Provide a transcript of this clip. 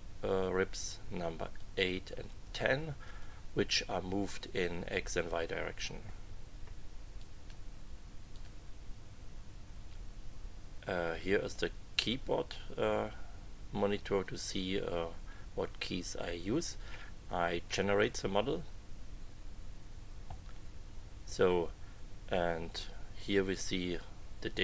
ribs number 8 and 10, which are moved in X and Y direction. Here is the keyboard monitor to see what keys I use. I generate the model. So, and here we see